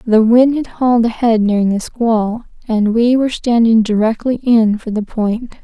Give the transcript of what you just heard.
The wind had hauled ahead nearing the squall, and we were standing directly in for the point.